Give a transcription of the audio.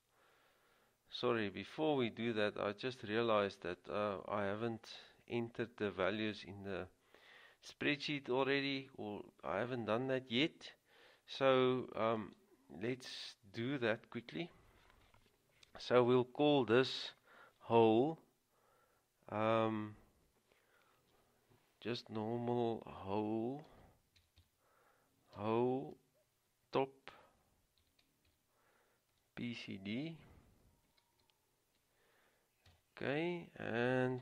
Sorry, before we do that, I just realized that I haven't entered the values in the spreadsheet already, or I haven't done that yet. So let's do that quickly. So we'll call this whole just normal whole top PCD. Okay, and